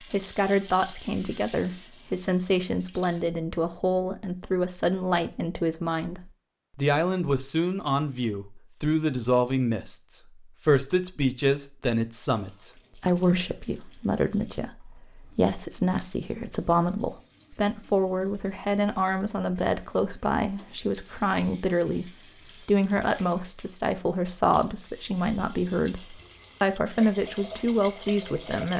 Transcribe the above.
His scattered thoughts came together, his sensations blended into a whole and threw a sudden light into his mind. The island was soon on view through the dissolving mists. First its beaches, then its summits. "I worship you," muttered Mitya. "Yes, it's nasty here, it's abominable." Bent forward with her head and arms on the bed close by, she was crying bitterly, doing her utmost to stifle her sobs that she might not be heard. Parfenovitch was too well pleased with them